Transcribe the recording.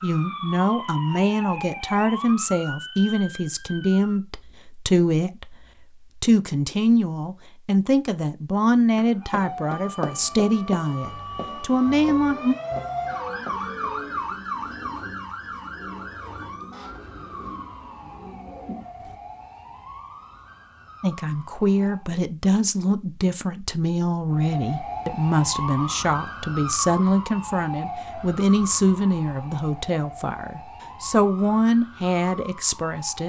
You know a man'll get tired of himself even if he's condemned to it to continual, and think of that blonde-netted typewriter for a steady diet. To a man like I think I'm queer, but it does look different to me already. It must have been a shock to be suddenly confronted with any souvenir of the hotel fire. So one had expressed it.